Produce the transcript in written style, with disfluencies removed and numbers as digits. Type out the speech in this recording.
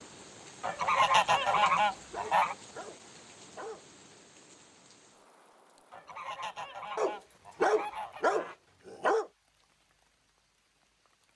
(no speech)